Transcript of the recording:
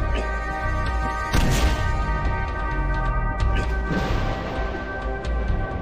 (no speech)